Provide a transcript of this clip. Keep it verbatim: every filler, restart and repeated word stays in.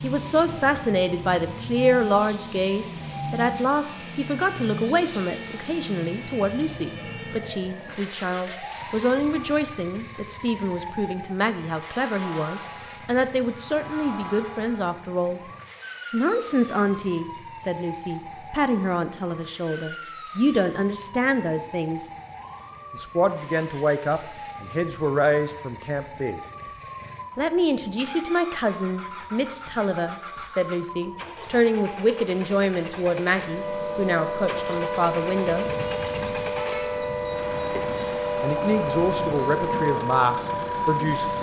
He was so fascinated by the clear, large gaze that at last he forgot to look away from it occasionally toward Lucy. But she, sweet child, was only rejoicing that Stephen was proving to Maggie how clever he was, and that they would certainly be good friends after all. "Nonsense, Auntie," said Lucy, patting her Aunt Tulliver's shoulder. "You don't understand those things." The squad began to wake up, and heads were raised from camp bed. "Let me introduce you to my cousin, Miss Tulliver," said Lucy, turning with wicked enjoyment toward Maggie, who now approached from the farther window. An inexhaustible repertory of masks produced